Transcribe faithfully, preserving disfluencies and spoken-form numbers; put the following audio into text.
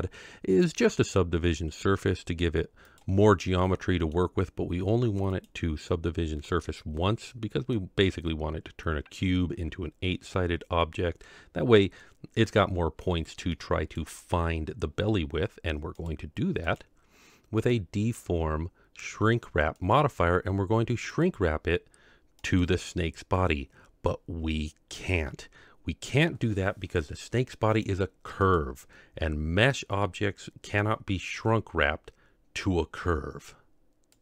is just a subdivision surface to give it more geometry to work with, but we only want it to subdivision surface once because we basically want it to turn a cube into an eight-sided object. That way it's got more points to try to find the belly with, and we're going to do that with a deform shrink wrap modifier, and we're going to shrink wrap it to the snake's body. But we can't. We can't do that because the snake's body is a curve, and mesh objects cannot be shrunk wrapped to a curve.